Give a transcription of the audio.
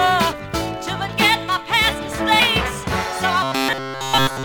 (no speech)